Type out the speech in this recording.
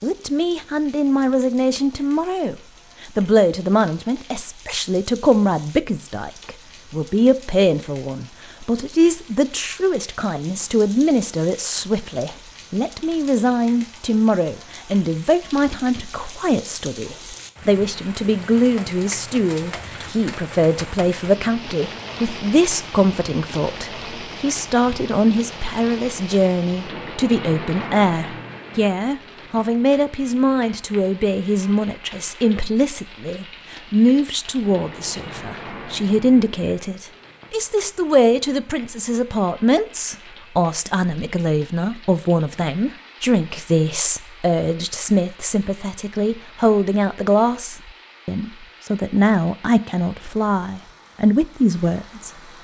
Let me hand in my resignation tomorrow. The blow to the management, especially to Comrade Bickersdyke, will be a painful one, but it is the truest kindness to administer it swiftly. Let me resign tomorrow and devote my time to quiet study. They wished him to be glued to his stool. He preferred to play for the county. With this comforting thought, he started on his perilous journey to the open air. Here, having made up his mind to obey his monitress implicitly, moved toward the sofa she had indicated. "Is this the way to the princess's apartments?" asked Anna Mikhalovna of one of them. "Drink this," urged Smith sympathetically, holding out the glass. "So that now I cannot fly." And with these words,